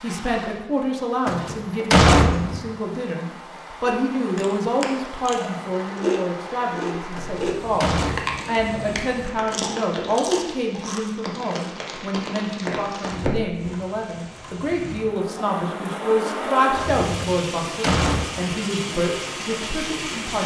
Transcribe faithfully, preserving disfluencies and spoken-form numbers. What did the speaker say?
He spent a quarter's allowance in giving him a single dinner, but he knew there was always pardon for him for extravagance in such a cause, and a ten pound note always came to him from home when he mentioned Buckland's name in the letter. A great deal of snobbishness was thrashed out of Lord Buckland, and he was burst with perfect compunction.